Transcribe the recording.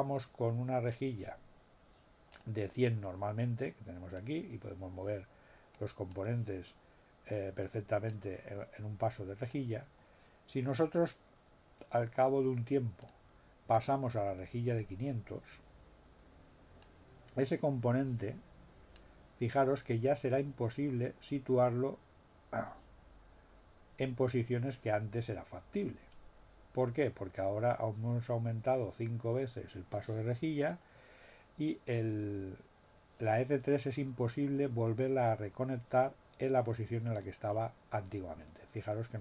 Vamos con una rejilla de 100 normalmente, que tenemos aquí, y podemos mover los componentes perfectamente en un paso de rejilla. Si nosotros al cabo de un tiempo pasamos a la rejilla de 500, ese componente, fijaros que ya será imposible situarlo en posiciones que antes era factible. ¿Por qué? Porque ahora hemos aumentado 5 veces el paso de rejilla y la R3 es imposible volverla a reconectar en la posición en la que estaba antiguamente. Fijaros que